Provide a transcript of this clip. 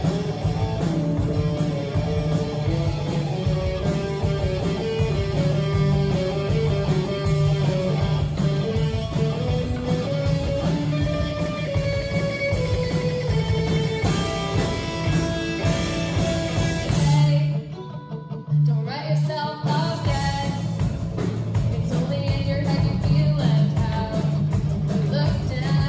(no speech)